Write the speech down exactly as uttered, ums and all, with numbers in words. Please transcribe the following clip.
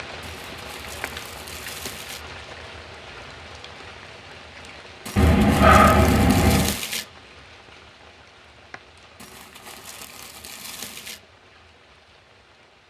(no speech)